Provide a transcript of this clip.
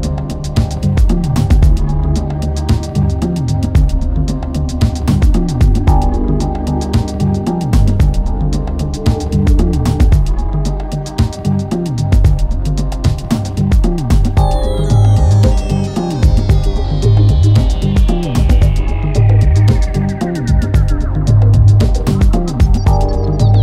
(no speech)